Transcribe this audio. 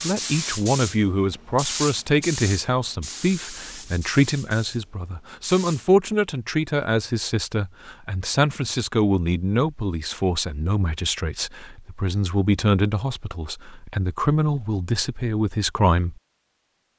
Let each one of you who is prosperous take into his house some thief, and treat him as his brother, some unfortunate and treat her as his sister, and San Francisco will need no police force and no magistrates. The prisons will be turned into hospitals, and the criminal will disappear with his crime.